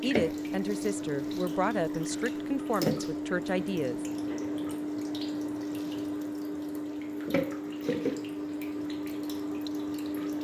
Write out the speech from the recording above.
Edith and her sister were brought up in strict conformance with church ideas.